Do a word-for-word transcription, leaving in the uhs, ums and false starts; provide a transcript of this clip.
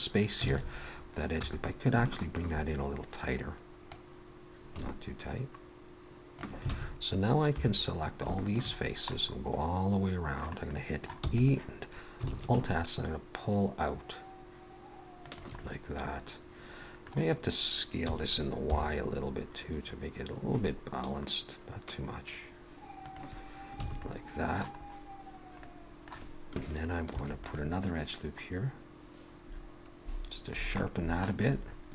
space here. That is, if I could actually bring that in a little tighter, not too tight. So now I can select all these faces and go all the way around. I'm going to hit E and Alt S, and I'm going to pull out like that. I may have to scale this in the Y a little bit too to make it a little bit balanced, not too much. Like that. And then I'm going to put another edge loop here, just to sharpen that a bit.